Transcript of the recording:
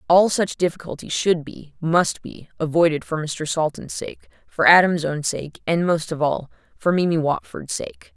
All such difficulties must be, avoided for Mr. Salton's sake, for Adam's own sake, and most of all, for Mimi Watford's sake.